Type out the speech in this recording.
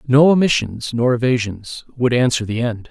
No omissions nor evasions would answer the end.